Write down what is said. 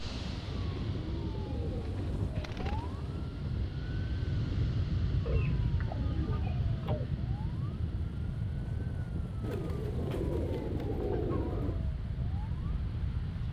(no speech)